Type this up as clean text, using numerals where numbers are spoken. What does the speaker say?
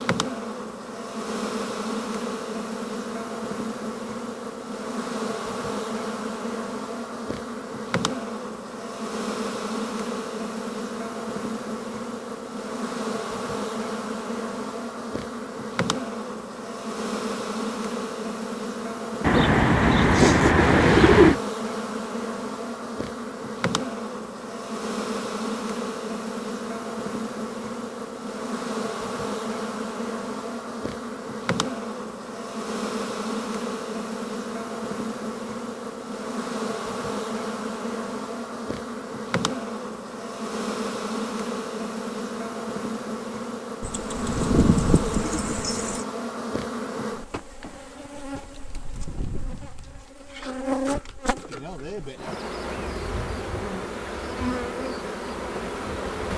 There, but